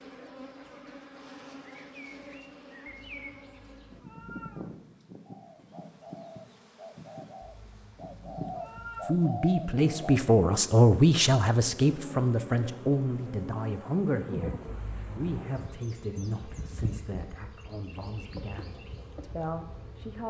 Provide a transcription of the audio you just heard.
Food be placed before us, or we shall have escaped from the French only to die of hunger here. We have tasted naught since the attack on Vannes began.